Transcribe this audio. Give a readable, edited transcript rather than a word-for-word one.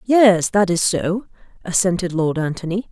"Yes, that is so," assented Lord Antony.